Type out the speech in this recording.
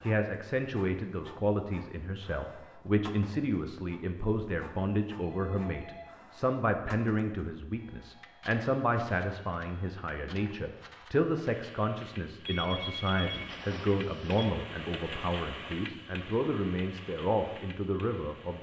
He has accentuated those qualities in herself which insidiously impose their bondage over her mate, some by pandering to his weakness, and some by satisfying his higher nature, till the sex consciousness in our society has grown abnormal and overpowering these, and throw the remains thereof into the river of